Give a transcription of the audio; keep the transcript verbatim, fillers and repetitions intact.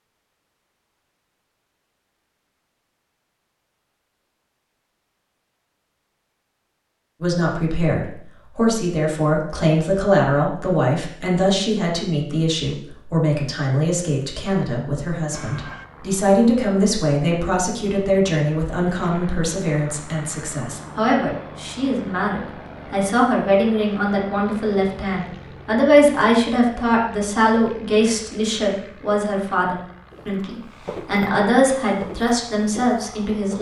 Was not prepared. Horsey therefore claimed the collateral, the wife, and thus she had to meet the issue, or make a timely escape to Canada with her husband. Deciding to come this way, they prosecuted their journey with uncommon perseverance and success. However, she is married. I saw her wedding ring on that wonderful left hand. Otherwise, I should have thought the sallow Geistlicher was her father, and others had thrust themselves into his